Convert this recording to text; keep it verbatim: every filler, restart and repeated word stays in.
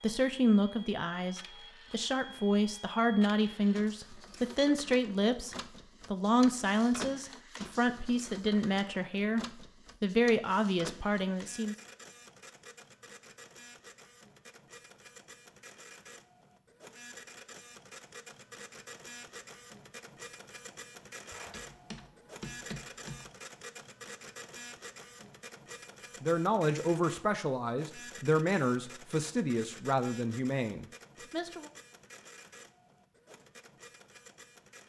The searching look of the eyes, the sharp voice, the hard knotty fingers, the thin straight lips, the long silences, the front piece that didn't match her hair, the very obvious parting that seemed... Their knowledge over-specialized, their manners fastidious rather than humane. Mister